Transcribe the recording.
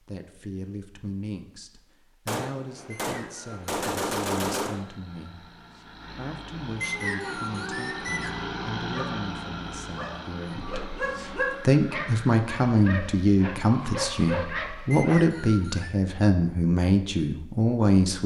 That fear left me next, and now it is the fear itself that is always haunting me. I often wish they would come and take me and deliver me from myself herein. Think if my coming to you comforts you, what would it be to have him who made you always